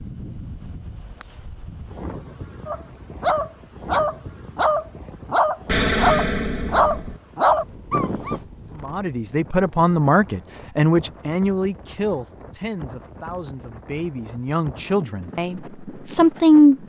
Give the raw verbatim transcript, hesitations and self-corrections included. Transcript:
Commodities they put upon the market and which annually kill tens of thousands of babies and young children. Something